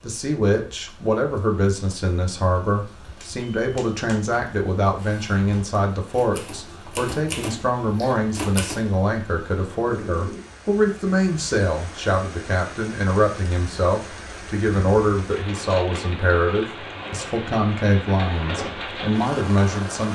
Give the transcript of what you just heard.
The Sea Witch, whatever her business in this harbor, seemed able to transact it without venturing inside the forts, or taking stronger moorings than a single anchor could afford her. "We'll reef the mainsail," shouted the captain, interrupting himself to give an order that he saw was imperative. His full concave lines, and might have measured some